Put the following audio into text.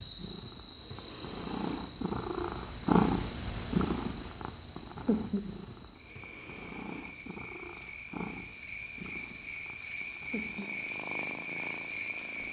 (no speech)